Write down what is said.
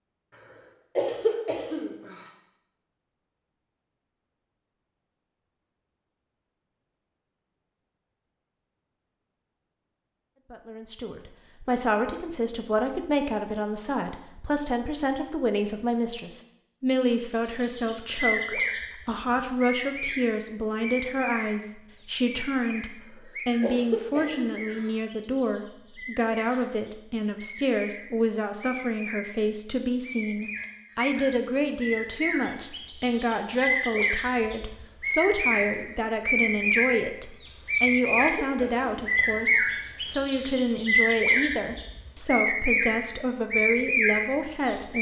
Butler and steward. My sovereignty consists of what I could make out of it on the side, plus 10% of the winnings of my mistress. Milly felt herself choke. A hot rush of tears blinded her eyes. She turned, and being fortunately near the door, got out of it and upstairs without suffering her face to be seen. I did a great deal too much, and got dreadfully tired, so tired that I couldn't enjoy it. And you all found it out, of course, so you couldn't enjoy it either. Self-possessed of a very level head